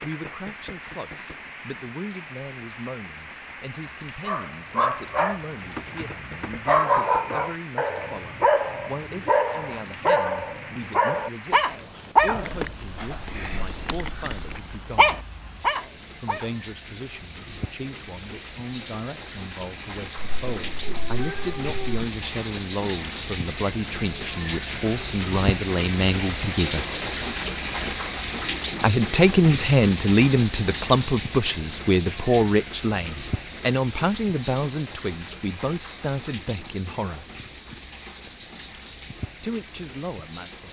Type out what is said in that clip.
We were crouching close, but the wounded man was moaning, and his companions might at any moment hear him, and then discovery must follow, while if, on the other hand, we did not resist, all hope of rescuing my poor father would be gone. From a dangerous position it was achieved one that only directly involved the waste of poles. I lifted not the overshadowing laurels from the bloody trench in which horse and rider lay mangled together. I had taken his hand to lead him to the clump of bushes where the poor wretch lay, and on parting the boughs and twigs we both started back in horror. 2 inches lower, master,